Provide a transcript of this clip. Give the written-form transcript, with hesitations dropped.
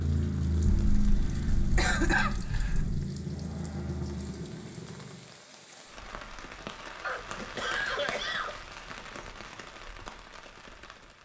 (no speech)